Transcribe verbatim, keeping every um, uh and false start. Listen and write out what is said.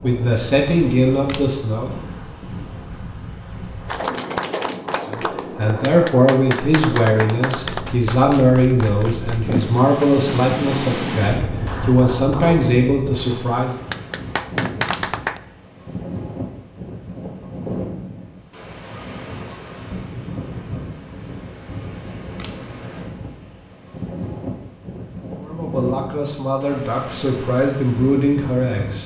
With the setting in of the snow, and therefore with his wariness, his unerring nose, and his marvelous lightness of tread, he was sometimes able to surprise the form of a luckless mother duck surprised in brooding her eggs.